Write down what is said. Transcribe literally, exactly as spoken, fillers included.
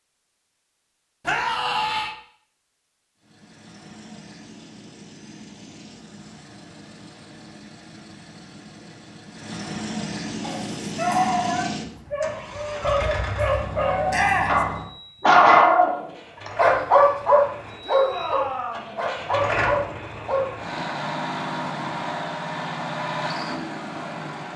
(no speech)